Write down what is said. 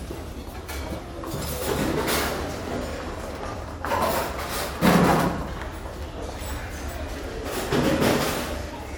(no speech)